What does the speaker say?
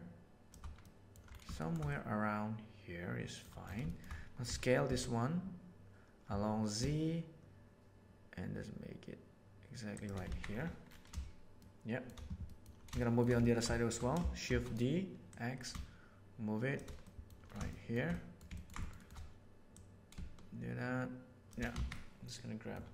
Somewhere around here is fine. I'll scale this one along Z and just make it exactly like here. Yep. I'm gonna move it on the other side as well. Shift D, X, move it right here. Do that. Yeah. I'm just gonna grab